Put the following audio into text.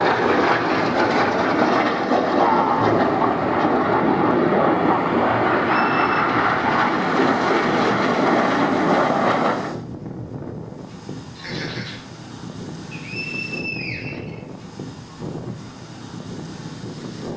(no speech)